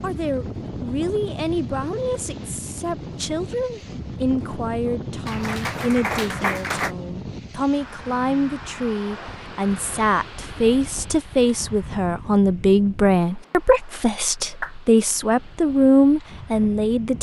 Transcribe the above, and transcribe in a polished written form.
Are there really any brownies except children? Inquired Tommy in a dismal tone. Tommy climbed the tree and sat face to face with her on the big branch. For breakfast, they swept the room and laid the